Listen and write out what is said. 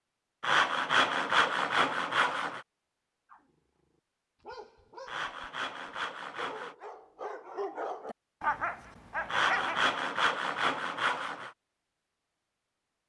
(no speech)